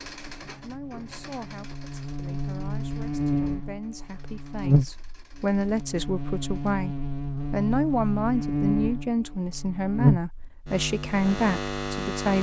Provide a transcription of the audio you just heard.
No one saw how pitifully her eyes rested on Ben's happy face when the letters were put away, and no one minded the new gentleness in her manner as she came back to the table.